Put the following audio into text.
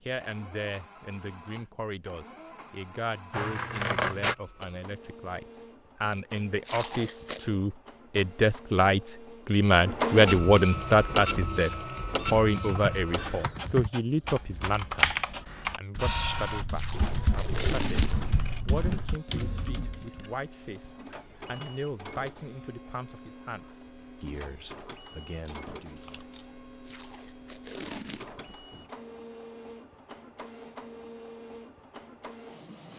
Here and there in the green corridors, a guard dozed in the glare of an electric light. And in the office too, a desk light glimmered where the warden sat at his desk, poring over a report. So he lit up his lantern and got his saddle back, and we started. Warden came to his feet with white face and nails biting into the palms of his hands. Years again, do you want?